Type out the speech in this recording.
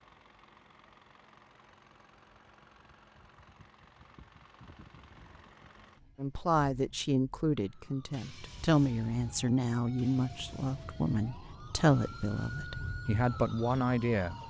Imply that she included contempt. Tell me your answer now, you much-loved woman. Tell it, beloved. He had but one idea.